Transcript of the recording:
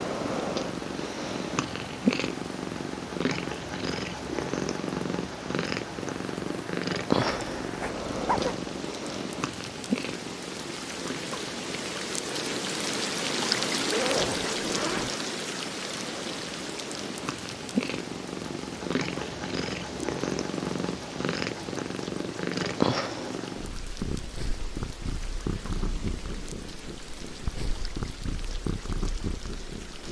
(no speech)